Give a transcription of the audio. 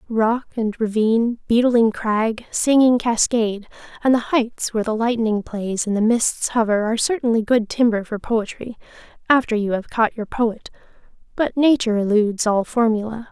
rock and ravine, beetling crag, singing cascade, and the heights where the lightning plays and the mists hover are certainly good timber for poetry, after you have caught your poet. But nature eludes all formula.